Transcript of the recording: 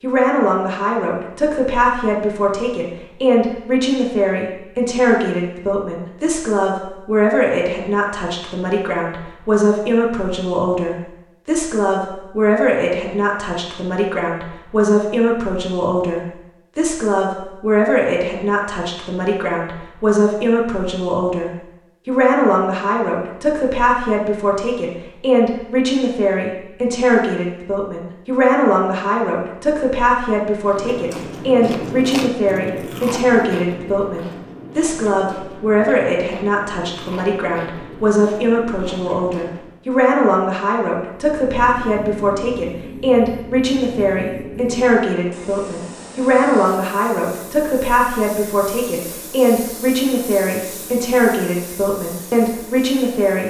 He ran along the high road, took the path he had before taken, and, reaching the ferry, interrogated the boatman. This glove, wherever it had not touched the muddy ground, was of irreproachable odor. This glove, wherever it had not touched the muddy ground, was of irreproachable odor. This glove, wherever it had not touched the muddy ground, was of irreproachable odor. He ran along the high road, took the path he had before taken, and, reaching the ferry, interrogated the boatman. He ran along the high road, took the path he had before taken, and, reaching the ferry, interrogated the boatman. This glove, wherever it had not touched the muddy ground, was of irreproachable odor. He ran along the high road, took the path he had before taken, and, reaching the ferry, interrogated the boatman. He ran along the high road, took the path he had before taken, and, reaching the ferry, interrogated the boatman. And, reaching the ferry,